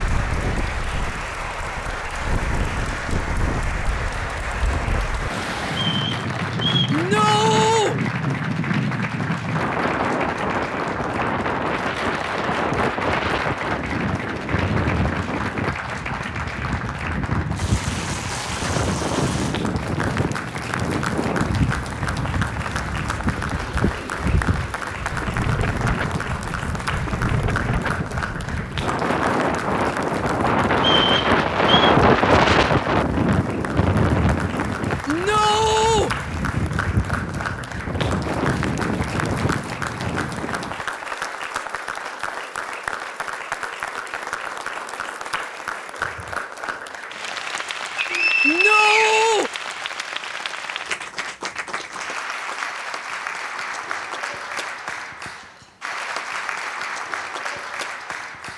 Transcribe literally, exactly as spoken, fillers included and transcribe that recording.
(no speech)